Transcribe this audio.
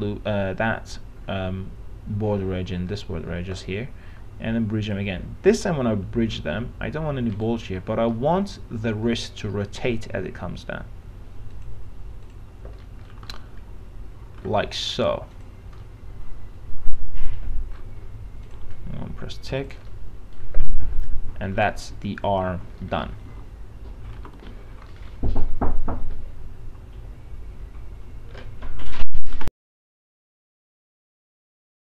border edge and this border edge is here, and then bridge them again. This time when I bridge them, I don't want any bulge here, but I want the wrist to rotate as it comes down, like so. I'll press tick, and that's the arm done.